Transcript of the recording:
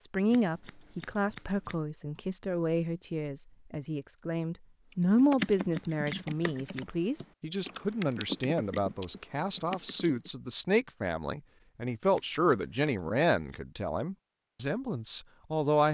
Springing up, he clasped her close and kissed away her tears as he exclaimed, "No more business marriage for me, if you please." He just couldn't understand about those cast-off suits of the Snake family, and he felt sure that Jenny Wren could tell him. "Resemblance, although I